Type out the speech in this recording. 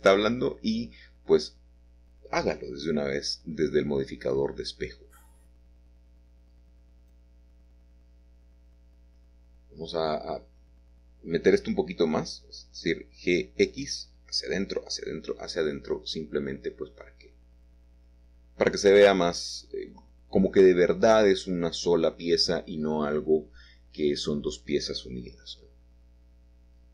está hablando y pues hágalo desde una vez desde el modificador de espejo. Vamos a meter esto un poquito más, es decir, GX hacia adentro, hacia adentro, hacia adentro, simplemente pues para que se vea más como que de verdad es una sola pieza y no algo que son dos piezas unidas.